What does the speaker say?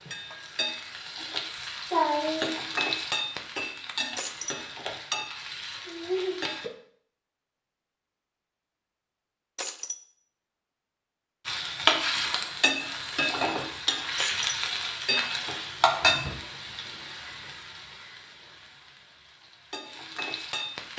Sorry.